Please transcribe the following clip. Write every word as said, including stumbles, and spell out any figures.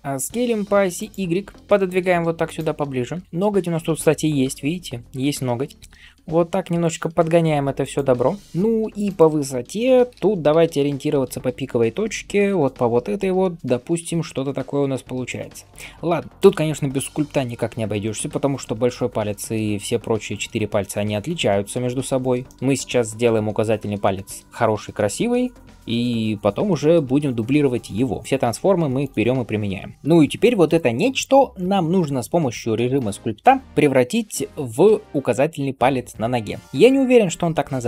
Скейлим по оси Y, пододвигаем вот так сюда поближе. Ноготь у нас тут, кстати, есть, видите? Есть ноготь. Вот так немножечко подгоняем это все добро. Ну и по высоте, тут давайте ориентироваться по пиковой точке, вот по вот этой вот, допустим, что-то такое у нас получается. Ладно, тут, конечно, без скульпта никак не обойдешься, потому что большой палец и все прочие четыре пальца, они отличаются между собой. Мы сейчас сделаем указательный палец хороший, красивый. И потом уже будем дублировать его. Все трансформы мы берем и применяем. Ну и теперь вот это нечто нам нужно с помощью режима скульпта превратить в указательный палец на ноге. Я не уверен, что он так называется.